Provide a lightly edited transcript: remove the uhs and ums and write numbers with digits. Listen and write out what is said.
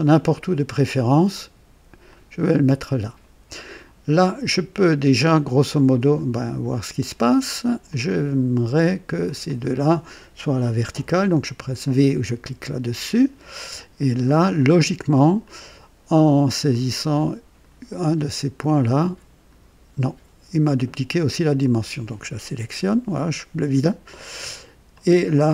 n'importe où de préférence. Je vais le mettre là. Là, je peux déjà, grosso modo, voir ce qui se passe. J'aimerais que ces deux-là soient à la verticale, donc je presse V ou je clique là-dessus. Et là, logiquement, en saisissant un de ces points-là, non, il m'a dupliqué aussi la dimension. Donc je la sélectionne, voilà, je le vide. Et là,